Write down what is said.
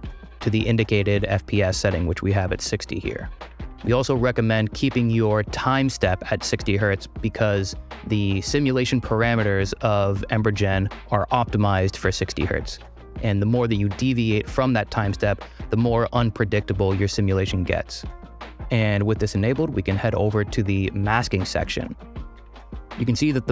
to the indicated FPS setting, which we have at 60 here. We also recommend keeping your time step at 60 Hz because the simulation parameters of Ember Gen are optimized for 60 Hz. And the more that you deviate from that time step, the more unpredictable your simulation gets. And with this enabled, we can head over to the masking section. You can see that the